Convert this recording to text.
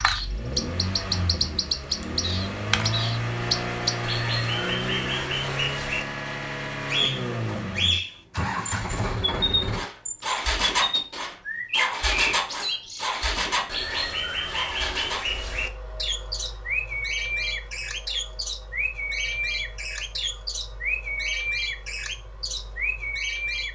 (no speech)